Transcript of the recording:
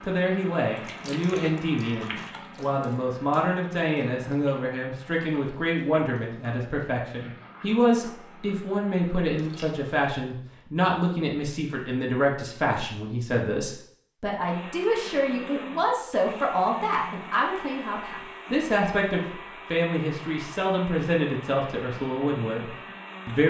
So there he lay, a new Endymion, while the most modern of Dianas hung over him, stricken with great wonderment at his perfection. He was, if one may put it in such a fashion, not looking at Miss Seyffert in the directest fashion when he said this. But I do assure you it was so for all that, and I will tell you how it happened. This aspect of family history seldom presented itself to Ursula Winwood. Very